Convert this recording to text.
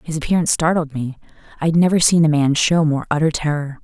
His appearance startled me. I'd never seen a man show more utter terror.